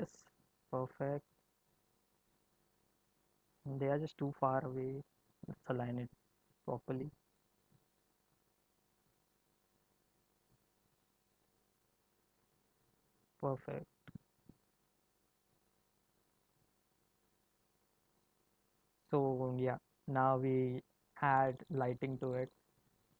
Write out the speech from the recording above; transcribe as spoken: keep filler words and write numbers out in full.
Yes, perfect. They are just too far away. Let's align it properly. Perfect. So yeah, now we add lighting to it.